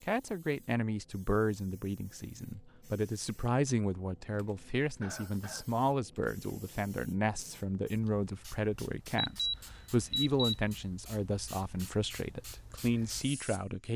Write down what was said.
Cats are great enemies to birds in the breeding season, but it is surprising with what terrible fierceness even the smallest birds will defend their nests from the inroads of predatory cats, whose evil intentions are thus often frustrated. Clean sea trout